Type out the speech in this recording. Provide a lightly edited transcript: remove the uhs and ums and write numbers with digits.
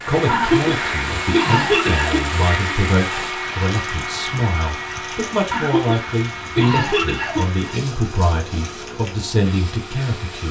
comicality of the outflow might have provoked a reluctant smile, but much more likely a lecture on the impropriety of descending to caricature